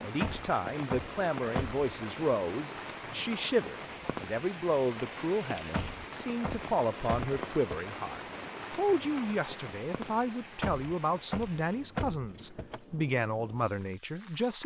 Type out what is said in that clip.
and each time the clamoring voices rose, she shivered, and every blow of the cruel hammer seemed to fall upon her quivering heart. "Told you yesterday that I would tell you about some of Danny's cousins," began Old Mother Nature, just